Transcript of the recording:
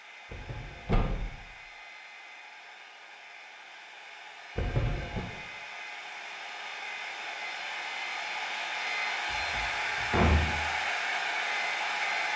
(no speech)